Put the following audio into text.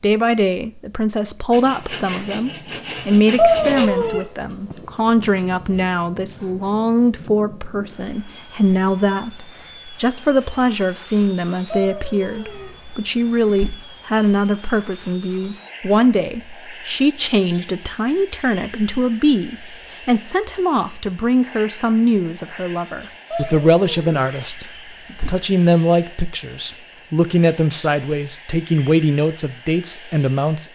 Day by day, the princess pulled up some of them and made experiments with them, conjuring up now this longed-for person and now that, just for the pleasure of seeing them as they appeared. But she really had another purpose in view. One day she changed a tiny turnip into a bee and sent him off to bring her some news of her lover. With the relish of an artist, touching them like pictures, looking at them sideways, taking weighty notes of dates and amounts